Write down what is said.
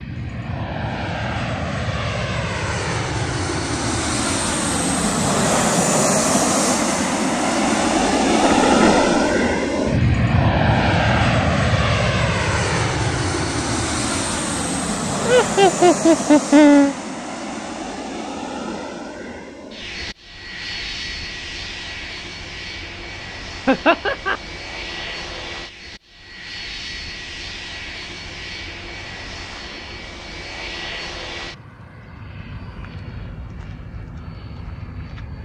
(no speech)